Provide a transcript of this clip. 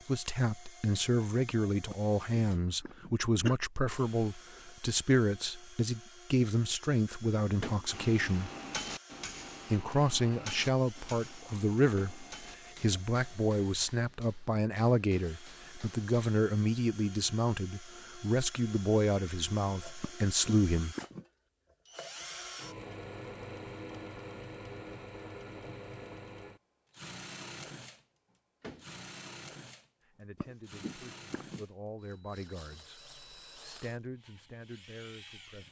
was tapped and served regularly to all hands, which was much preferable to spirits, as it gave them strength without intoxication. In crossing a shallow part of the river, his black boy was snapped up by an alligator, but the governor immediately dismounted, rescued the boy out of his mouth, and slew him. And attended in person with all their bodyguards. Standards and standard bearers were present.